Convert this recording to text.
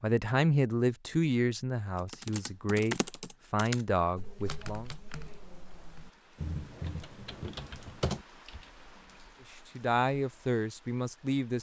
By the time he had lived 2 years in the house, he was a great, fine dog with long to die of thirst. We must leave this